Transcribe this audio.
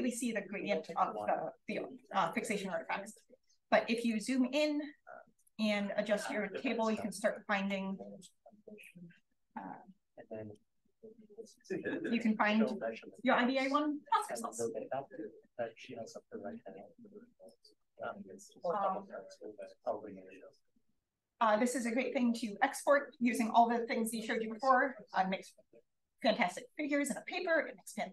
we see the gradient of the fixation artifacts. But if you zoom in and adjust your table, you can start finding. You can find your IBA1 transfer cells. This is a great thing to export using all the things you showed you before. It makes fantastic figures in a paper. It makes